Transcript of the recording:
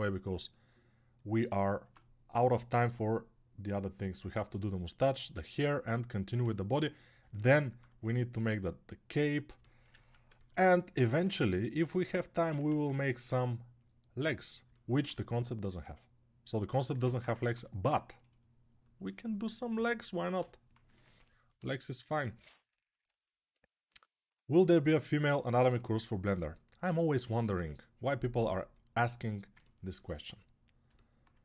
because we are out of time for the other things. We have to do the mustache, the hair, and continue with the body. Then we need to make the cape. And eventually, if we have time, we will make some legs, which the concept doesn't have. So the concept doesn't have legs, but we can do some legs, why not? Legs is fine. Will there be a female anatomy course for Blender? I'm always wondering why people are asking this question.